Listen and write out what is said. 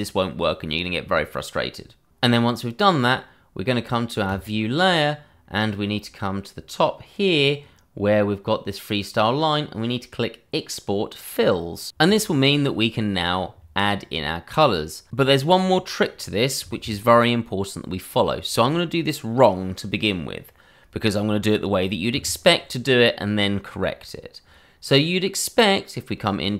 this won't work and you're going to get very frustrated. And then once we've done that, we're going to come to our view layer and we need to come to the top here where we've got this freestyle line and we need to click Export Fills. And this will mean that we can now add in our colors. But there's one more trick to this which is very important that we follow. So I'm going to do this wrong to begin with because I'm going to do it the way that you'd expect to do it and then correct it. So you'd expect, if we come in